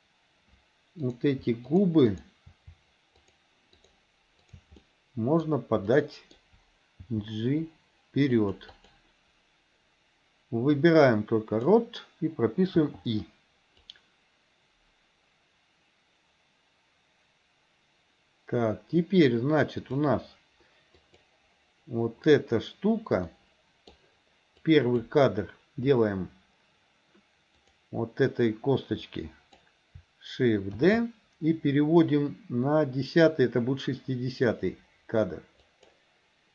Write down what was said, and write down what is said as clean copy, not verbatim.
вот эти губы можно подать G вперед. Выбираем только рот и прописываем И. Так, теперь, значит, у нас вот эта штука. Первый кадр делаем вот этой косточки Shift-D и переводим на 10-й, это будет 60-й кадр.